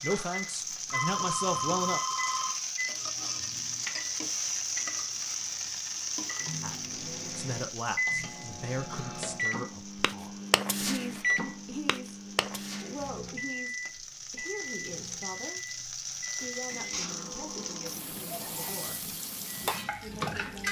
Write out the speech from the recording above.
No thanks. I can help myself well enough. So that at last, the bear couldn't stir a paw. Here he is, Father. He ran up to him and told him to get the door.